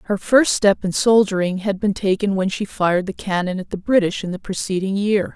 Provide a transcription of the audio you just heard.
Her first step in soldiering had been taken when she fired the cannon at the British in the preceding year.